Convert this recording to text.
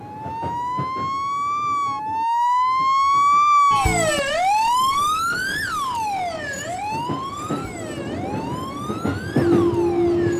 (no speech)